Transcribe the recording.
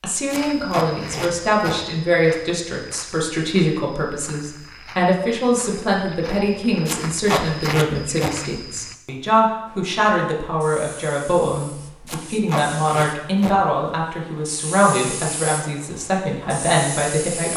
Syrian colonies were established in various districts for strategical purposes, and officials supplanted the petty kings in certain of the northern city-states. Jah, who shattered the power of Jeroboam, defeating that monarch in battle after he was surrounded, as Ramses II had been, by the Hittite